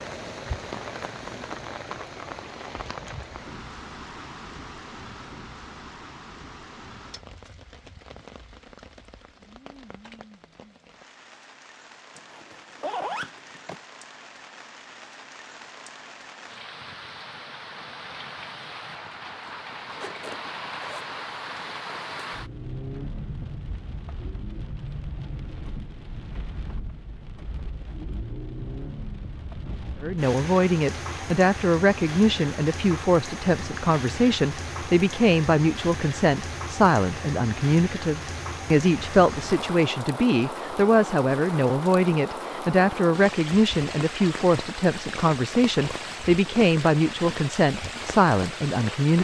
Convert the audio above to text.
No avoiding it, and after a recognition and a few forced attempts at conversation, they became, by mutual consent, silent and uncommunicative. As each felt the situation to be, there was, however, no avoiding it, and after a recognition and a few forced attempts at conversation, they became, by mutual consent, silent and uncommunicative.